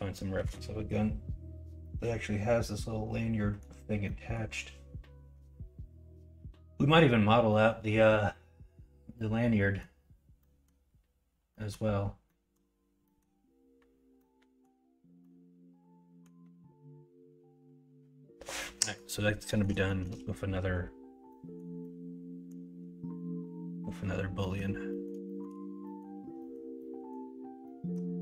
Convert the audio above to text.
find some reference of a gun that actually has this little lanyard thing attached. We might even model out the lanyard as well. Alright, so that's going to be done with another boolean.